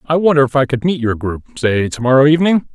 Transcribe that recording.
I wonder if I could meet your group, say tomorrow evening?